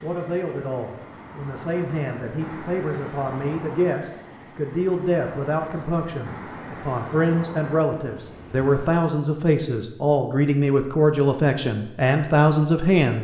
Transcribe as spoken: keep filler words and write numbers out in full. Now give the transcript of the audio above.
What availed it all? In the same hand that heaped favors upon me, the guest could deal death without compunction upon friends and relatives. There were thousands of faces, all greeting me with cordial affection, and thousands of hands